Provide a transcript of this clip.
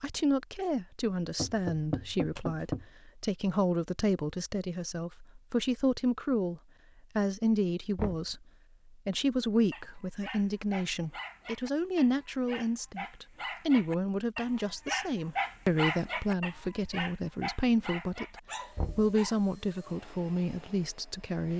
"I do not care to understand," she replied, taking hold of the table to steady herself, for she thought him cruel, as indeed he was, and she was weak with her indignation. It was only a natural instinct. Any woman would have done just the same. That plan of forgetting whatever is painful, but it will be somewhat difficult for me at least to carry